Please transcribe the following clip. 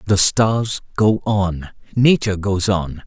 The stars go on. Nature goes on.